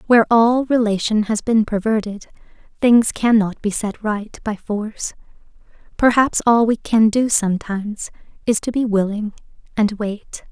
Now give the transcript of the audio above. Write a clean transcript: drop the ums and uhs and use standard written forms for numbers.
Where all relation has been perverted, things cannot be set right by force. Perhaps all we can do sometimes is to be willing and wait.